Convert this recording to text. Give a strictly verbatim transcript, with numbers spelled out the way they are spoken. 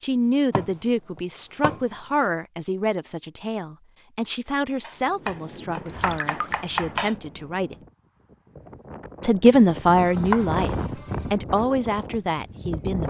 She knew that the Duke would be struck with horror as he read of such a tale, and she found herself almost struck with horror as she attempted to write it. Had given the fire new life, and always after that he had been the